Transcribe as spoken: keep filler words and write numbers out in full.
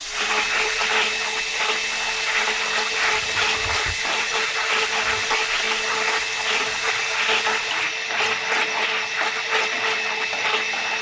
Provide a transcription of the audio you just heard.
(no speech)